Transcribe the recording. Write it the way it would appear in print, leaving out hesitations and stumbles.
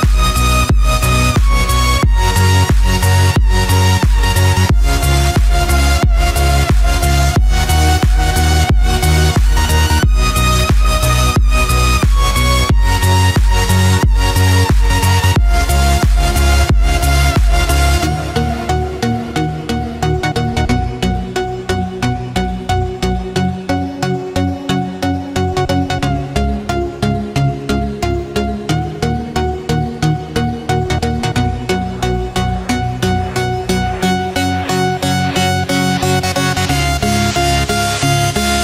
(no speech)